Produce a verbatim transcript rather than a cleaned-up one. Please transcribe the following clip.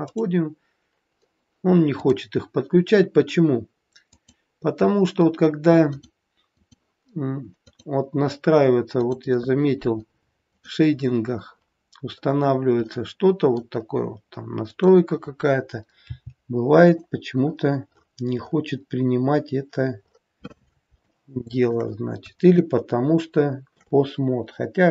Находим. Он не хочет их подключать. Почему? Потому что вот когда вот настраивается, вот я заметил в шейдингах, устанавливается что-то вот такое, вот там настройка какая-то, бывает почему-то не хочет принимать это дело, значит, или потому что посмод, хотя